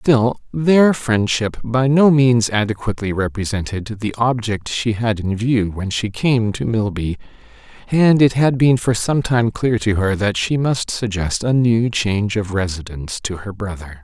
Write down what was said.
Still, their friendship by no means adequately represented the object she had in view when she came to Milby, and it had been for some time clear to her that she must suggest a new change of residence to her brother.